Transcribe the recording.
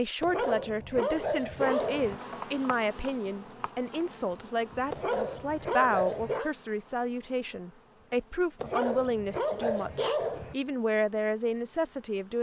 A short letter to a distant friend is, in my opinion, an insult like that of a slight bow or cursory salutation, a proof of unwillingness to do much, even where there is a necessity of doing